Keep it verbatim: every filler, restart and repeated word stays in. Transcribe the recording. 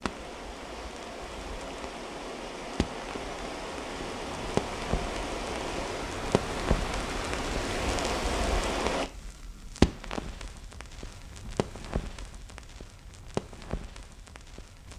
(no speech)